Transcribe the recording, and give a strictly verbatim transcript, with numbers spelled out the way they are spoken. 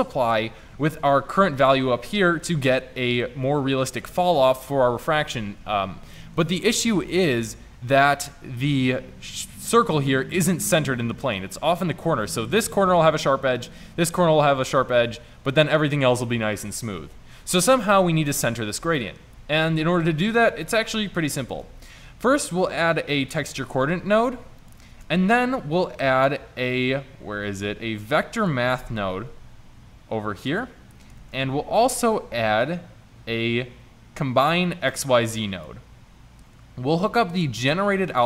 multiply with our current value up here to get a more realistic fall off for our refraction. Um, but the issue is that the circle here isn't centered in the plane. It's off in the corner. So this corner will have a sharp edge, this corner will have a sharp edge, but then everything else will be nice and smooth. So somehow we need to center this gradient. And in order to do that, it's actually pretty simple. First, we'll add a texture coordinate node, and then we'll add a, where is it, a vector math node over here. And we'll also add a combine X Y Z node. We'll hook up the generated output